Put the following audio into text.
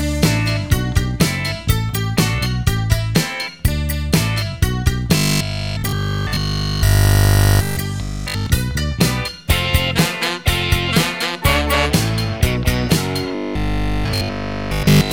(no speech)